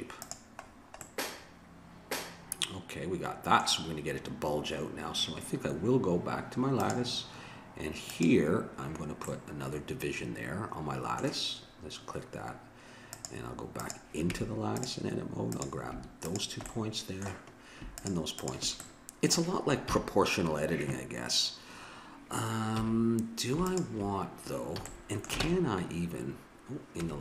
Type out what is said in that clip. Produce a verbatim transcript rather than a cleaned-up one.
Okay, we got that, so I'm going to get it to bulge out now. So I think I will go back to my lattice, and here I'm going to put another division there on my lattice. Let's click that, and I'll go back into the lattice in edit mode. I'll grab those two points there and those points. It's a lot like proportional editing, I guess. Um, do I want, though, and can I even, oh, in the